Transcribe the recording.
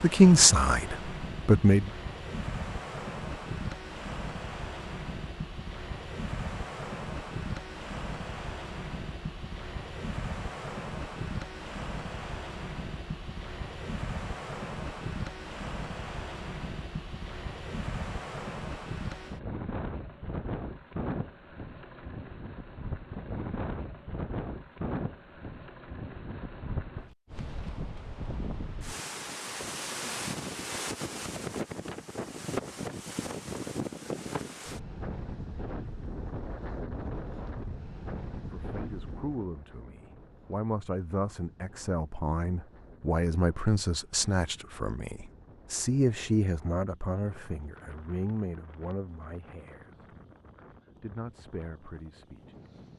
The king sighed, but made cruel unto me. Why must I thus in exile pine? Why is my princess snatched from me? See if she has not upon her finger a ring made of one of my hairs. Did not spare pretty speeches.